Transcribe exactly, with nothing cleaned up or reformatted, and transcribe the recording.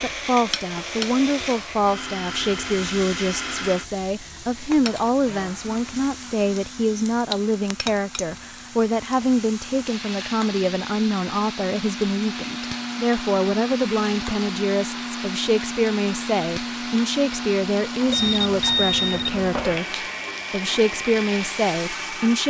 But Falstaff, the wonderful Falstaff, Shakespeare's eulogists will say, of him at all events one cannot say that he is not a living character, or that having been taken from the comedy of an unknown author it has been weakened. Therefore, whatever the blind panegyrists of Shakespeare may say, in Shakespeare there is no expression of character. Of Shakespeare may say, in Shakespeare